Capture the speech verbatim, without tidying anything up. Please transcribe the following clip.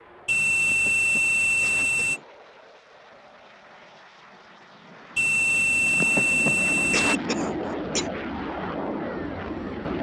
(no speech)